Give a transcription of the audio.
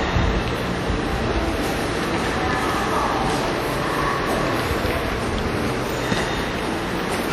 (no speech)